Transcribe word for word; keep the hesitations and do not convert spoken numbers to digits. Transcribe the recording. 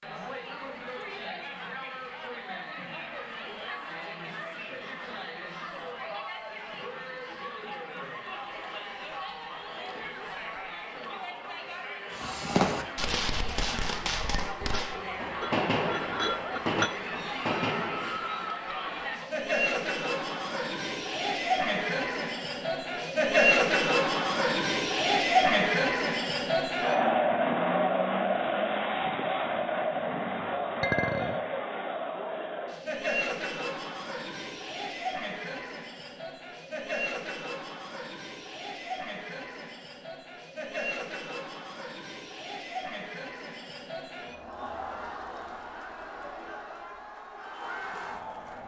(no speech)